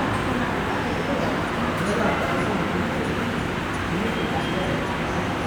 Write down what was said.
(no speech)